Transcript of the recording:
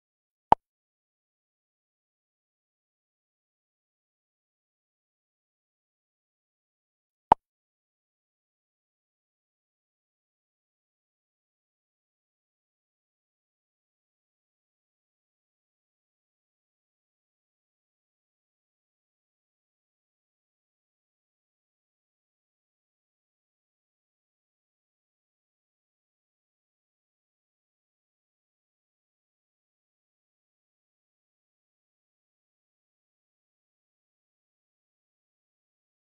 (no speech)